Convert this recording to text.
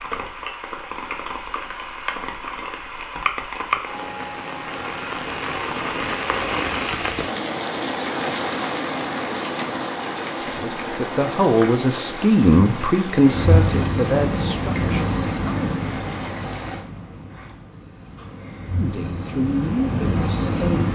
That the whole was a scheme preconcerted for their destruction. Through numerous